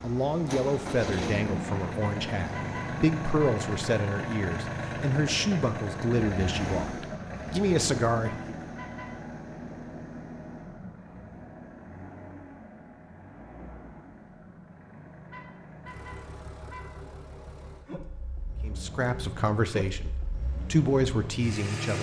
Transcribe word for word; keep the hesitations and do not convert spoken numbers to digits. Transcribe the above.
A long yellow feather dangled from her orange hat. Big pearls were set in her ears, and her shoe buckles glittered as she walked. "Give me a cigar." Came scraps of conversation. Two boys were teasing each other.